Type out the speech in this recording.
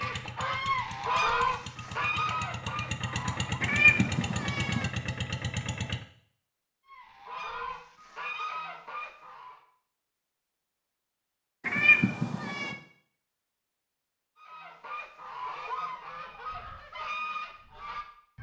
(no speech)